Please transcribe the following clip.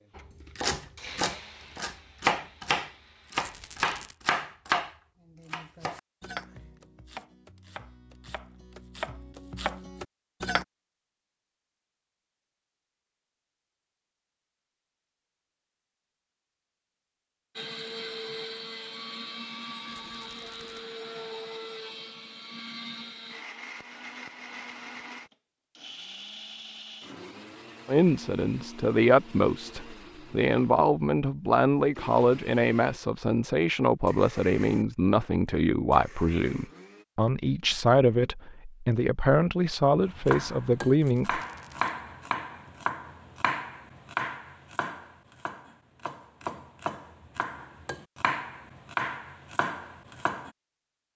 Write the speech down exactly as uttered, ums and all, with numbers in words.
And then you've got Coincidence to the utmost. The involvement of Blandley College in a mess of sensational publicity means nothing to you, I presume. On each side of it, in the apparently solid face of the gleaming